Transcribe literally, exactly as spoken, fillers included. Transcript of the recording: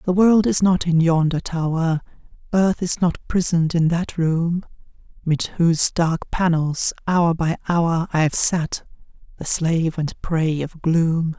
The world is not in yonder tower, earth is not prisoned in that room, mid whose dark panels, hour by hour, I have sat, the slave and prey of gloom.